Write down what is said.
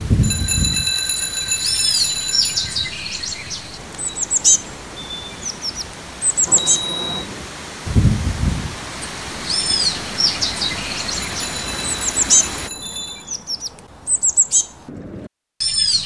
(no speech)